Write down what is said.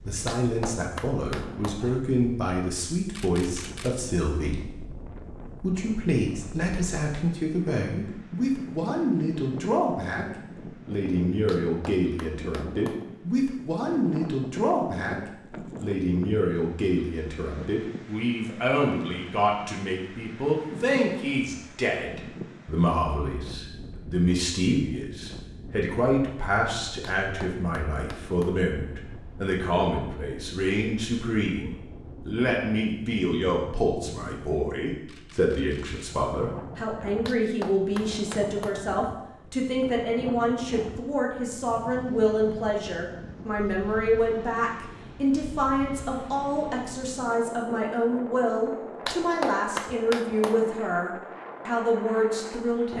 The silence that followed was broken by the sweet voice of Sylvie. "Would you please let us out into the road?" "With one little drawback," Lady Muriel gaily interrupted. "With one little drawback," Lady Muriel gaily interrupted. "We've only got to make people think he's dead." The marvelous, the mysterious, had quite passed out of my life for the moment, and the commonplace reigned supreme. "Let me feel your pulse, my boy," said the anxious father. How angry he will be, she said to herself, to think that anyone should thwart his sovereign will and pleasure. My memory went back, in defiance of all exercise of my own will, to my last interview with her. How the words thrilled him.